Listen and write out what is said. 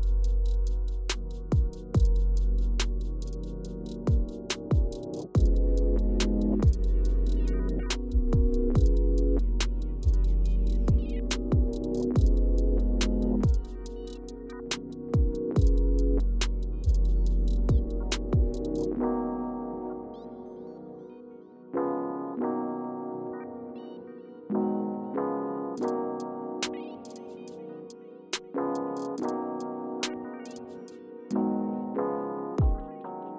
(no speech)